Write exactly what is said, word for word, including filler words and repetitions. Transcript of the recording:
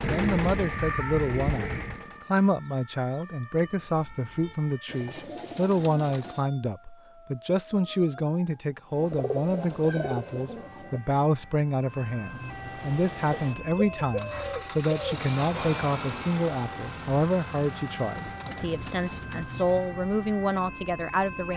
Then the mother said to little One Eye, "Climb up, my child, and break us off the fruit from the tree." Little One Eye climbed up, but just when she was going to take hold of one of the golden apples the bough sprang out of her hands. And this happened every time, so that she could not break off a single apple, however hard she tried. The of sense and soul, removing one altogether out of the